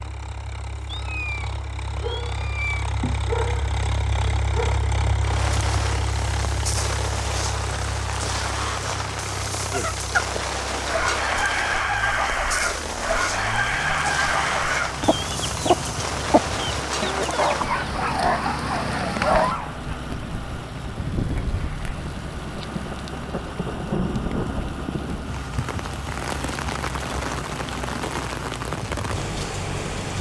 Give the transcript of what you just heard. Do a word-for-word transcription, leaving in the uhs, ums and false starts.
(no speech)